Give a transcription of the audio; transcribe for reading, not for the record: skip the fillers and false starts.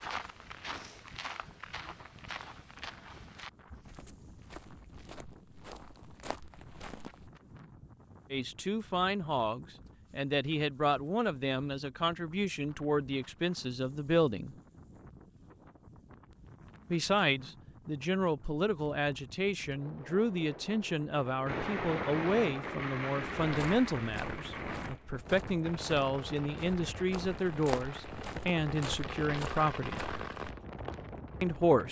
Raised 2 fine hogs, and that he had brought one of them as a contribution toward the expenses of the building. Besides, the general political agitation drew the attention of our people away from the more fundamental matters of perfecting themselves in the industries at their doors and in securing property. Horse